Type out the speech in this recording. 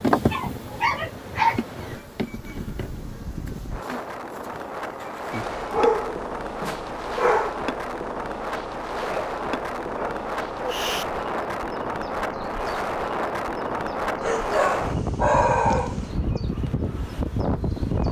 (no speech)